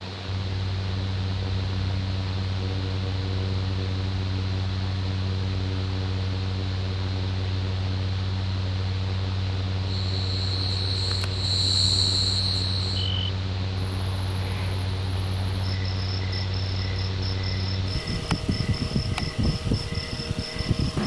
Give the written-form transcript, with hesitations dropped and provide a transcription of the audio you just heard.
(no speech)